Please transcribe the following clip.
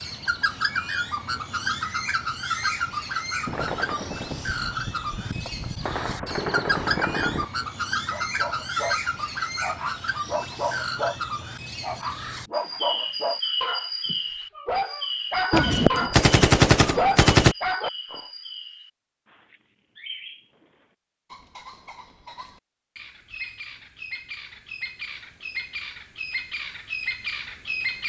(no speech)